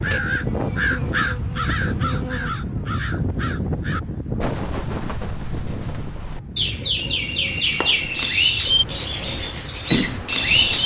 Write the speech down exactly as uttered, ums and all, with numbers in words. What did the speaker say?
(no speech)